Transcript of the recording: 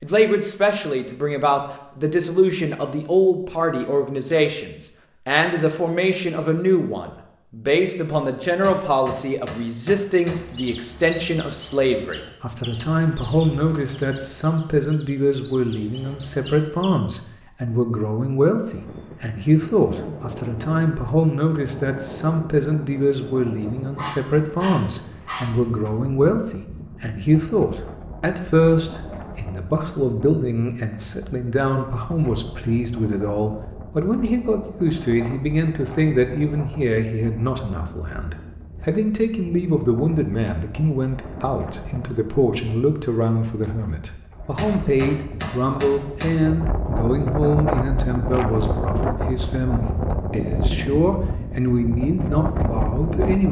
It labored specially to bring about the dissolution of the old party organizations and the formation of a new one, based upon the general policy of resisting the extension of slavery. After a time, Pahom noticed that some peasant dealers were living on separate farms and were growing wealthy. And he thought, after a time, Pahom noticed that some peasant dealers were living on separate farms and were growing wealthy. And he thought, at first, in the bustle of building and settling down, Pahom was pleased with it all. But when he got used to it, he began to think that even here he had not enough land. Having taken leave of the wounded man, the king went out into the porch and looked around for the hermit. Pahom paid, grumbled, and, going home in a temper, was rough with his family. It is sure, and we need not bow to anyone.